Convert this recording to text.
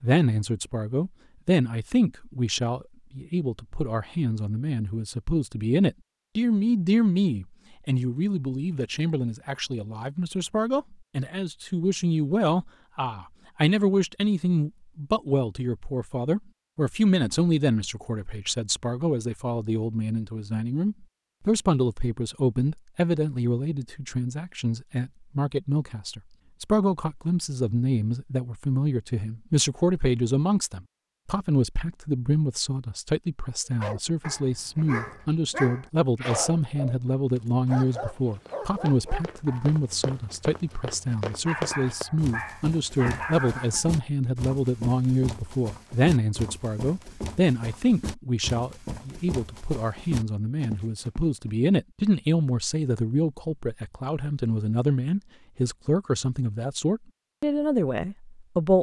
"Then," answered Spargo, "then I think we shall be able to put our hands on the man who is supposed to be in it." "Dear me, dear me! And you really believe that Chamberlain is actually alive, Mr. Spargo? And as to wishing you well, I never wished anything but well to your poor father." "For a few minutes only then, Mr. Quarterpage," said Spargo as they followed the old man into his dining room. The first bundle of papers opened, evidently related to transactions at Market Milcaster. Spargo caught glimpses of names that were familiar to him. Mr. Quarterpage was amongst them. The coffin was packed to the brim with sawdust, tightly pressed down. The surface lay smooth, undisturbed, leveled as some hand had leveled it long years before. The coffin was packed to the brim with sawdust, tightly pressed down. The surface lay smooth, undisturbed, leveled as some hand had leveled it long years before. "Then," answered Spargo, "then I think we shall be able to put our hands on the man who is supposed to be in it." "Didn't Aylmore say that the real culprit at Cloudhampton was another man, his clerk or something of that sort?" "In another way. A bolt